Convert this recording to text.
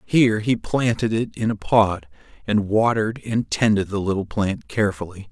Here he planted it in a pot and watered and tended the little plant carefully.